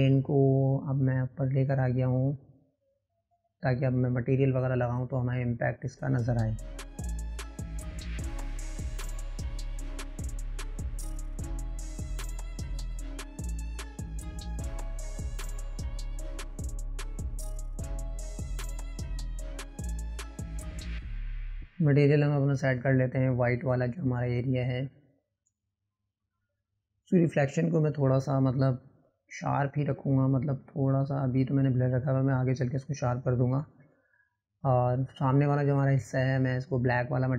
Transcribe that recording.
इनको अब मैं ऊपर लेकर आ गया हूँ ताकि अब मैं मटेरियल वगैरह लगाऊँ तो हमें इम्पैक्ट इसका नज़र आए। मटेरियल हम अपना सेट कर लेते हैं वाइट वाला जो हमारा एरिया है। तो रिफ्लेक्शन को मैं थोड़ा सा मतलब शार्प ही रखूँगा, मतलब थोड़ा सा अभी तो मैंने ब्लर रखा हुआ, मैं आगे चल के इसको शार्प कर दूँगा। और सामने वाला जो हमारा हिस्सा है मैं इसको ब्लैक वाला